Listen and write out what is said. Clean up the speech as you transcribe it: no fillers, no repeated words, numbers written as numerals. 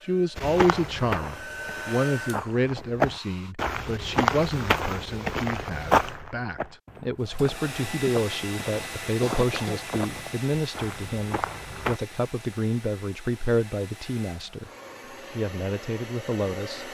She was always a charmer, one of the greatest ever seen, but she wasn't the person he had backed. It was whispered to Hideyoshi that the fatal potion was to be administered to him with a cup of the green beverage prepared by the tea master. He had meditated with the lotus,